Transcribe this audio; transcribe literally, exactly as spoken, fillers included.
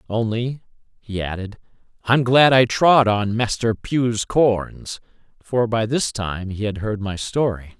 Only," he added, "I'm glad I trod on Master Pugh's corns," for by this time he had heard my story.